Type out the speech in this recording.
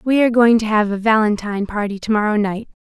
We are going to have a Valentine party tomorrow night.